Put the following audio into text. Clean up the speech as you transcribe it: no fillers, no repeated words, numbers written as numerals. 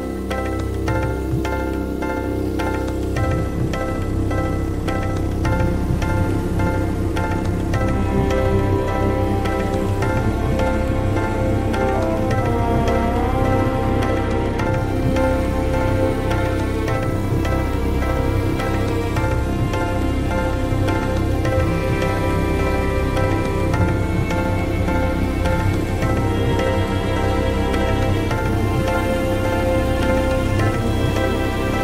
(no speech)